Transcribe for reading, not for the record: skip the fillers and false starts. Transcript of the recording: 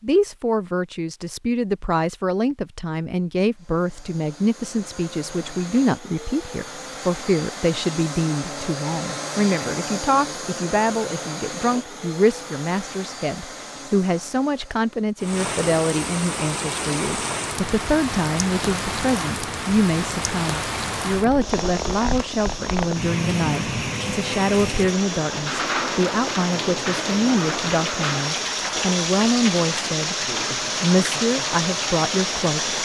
These 4 virtues disputed the prize for a length of time and gave birth to magnificent speeches which we do not repeat here, for fear they should be deemed too long. Remember, if you talk, if you babble, if you get drunk, you risk your master's head, who has so much confidence in your fidelity and who answers for you. But the 3rd time, which is the present, you may succumb. Your relative left La Rochelle for England during the night, as a shadow appeared in the darkness, the outline of which was familiar to D'Artagnan, and a well-known voice said, "Monsieur, I have brought your cloak."